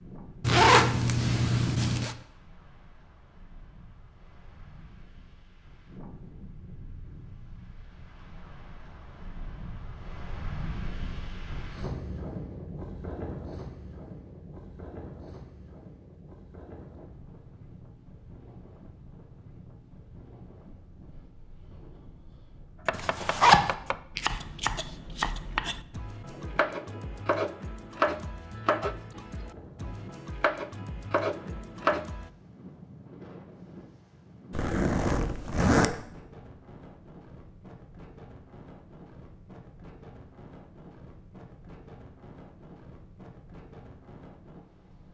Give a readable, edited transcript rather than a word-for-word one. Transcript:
(no speech)